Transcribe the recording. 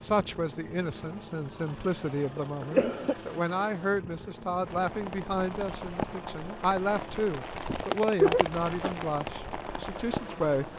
Such was the innocence and simplicity of the moment that when I heard Mrs. Todd laughing behind us in the kitchen I laughed too, but William did not even blush. Massachusetts way.